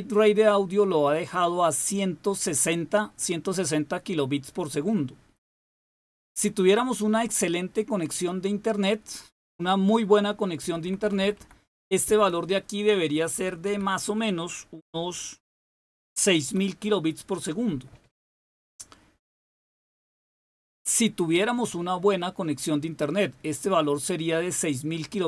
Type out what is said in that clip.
bitrate de audio lo ha dejado a 160 kilobits por segundo. Si tuviéramos una excelente conexión de internet, una muy buena conexión de internet, este valor de aquí debería ser de más o menos unos 6000 kilobits por segundo. Si tuviéramos una buena conexión de internet, este valor sería de 6000 kilobits